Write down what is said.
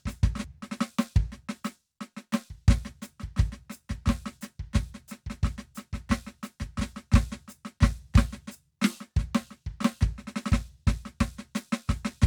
(no speech)